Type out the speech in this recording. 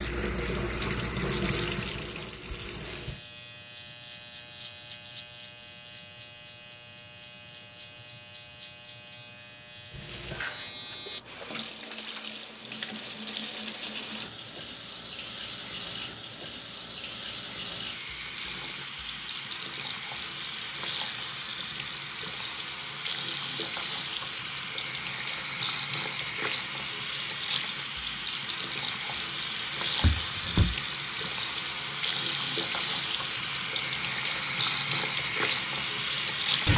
(no speech)